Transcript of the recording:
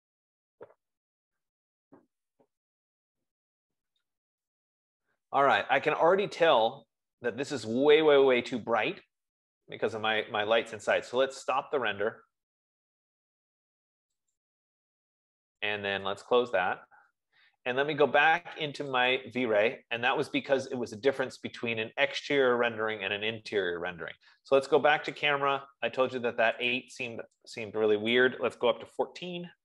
All right, I can already tell that this is way, way, way too bright because of my lights inside. So let's stop the render. And then let's close that. And let me go back into my V-Ray. And that was because it was a difference between an exterior rendering and an interior rendering. So let's go back to camera. I told you that 8 seemed really weird. Let's go up to 14.